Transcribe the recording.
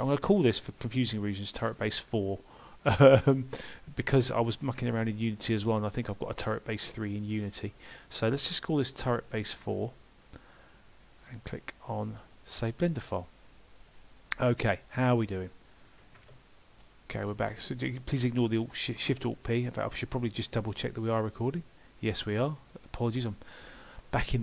I'm going to call this, for confusing reasons, turret base 4. Because I was mucking around in Unity as well, and I think I've got a turret base 3 in Unity. So let's just call this turret base 4 and click on Save Blender File. Okay, how are we doing? Okay, we're back. So please ignore the Shift Alt P. In fact, I should probably just double check that we are recording. Yes, we are. Apologies, I'm back in